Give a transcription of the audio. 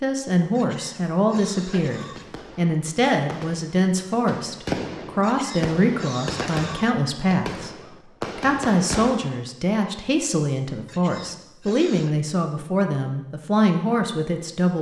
Horse and horse had all disappeared, and instead was a dense forest, crossed and recrossed by countless paths. Kotzai's soldiers dashed hastily into the forest, believing they saw before them the flying horse with its double